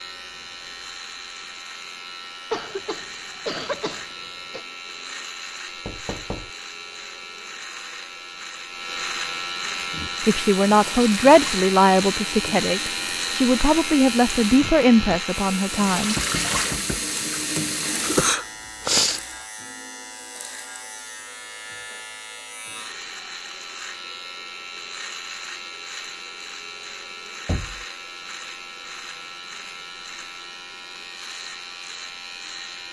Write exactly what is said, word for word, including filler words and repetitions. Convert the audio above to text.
If she were not so dreadfully liable to sick headaches, she would probably have left a deeper impress upon her time.